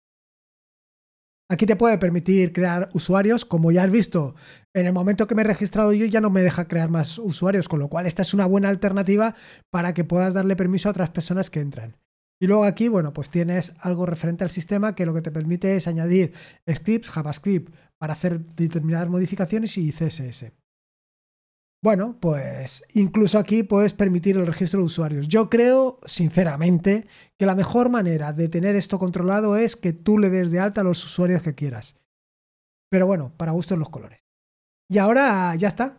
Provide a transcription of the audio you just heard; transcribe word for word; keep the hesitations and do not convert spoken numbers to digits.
Aquí te puede permitir crear usuarios. Como ya has visto, en el momento que me he registrado yo ya no me deja crear más usuarios, con lo cual esta es una buena alternativa para que puedas darle permiso a otras personas que entran. Y luego aquí, bueno, pues tienes algo referente al sistema que lo que te permite es añadir scripts, JavaScript para hacer determinadas modificaciones y C S S. Bueno, pues incluso aquí puedes permitir el registro de usuarios. Yo creo, sinceramente, que la mejor manera de tener esto controlado es que tú le des de alta a los usuarios que quieras. Pero bueno, para gustos los colores. Y ahora ya está.